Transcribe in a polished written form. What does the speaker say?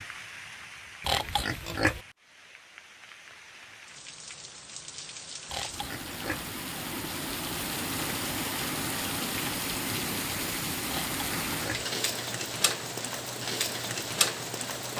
(no speech)